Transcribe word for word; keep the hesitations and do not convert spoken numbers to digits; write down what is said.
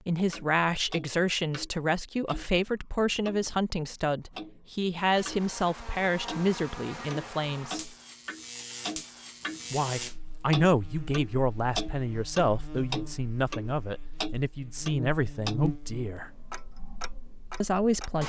In his rash exertions to rescue a favourite portion of his hunting stud, he has himself perished miserably in the flames. Why, I know you gave your last penny yourself, though you'd seen nothing of it, and if you'd seen everything, oh dear. There's always plenty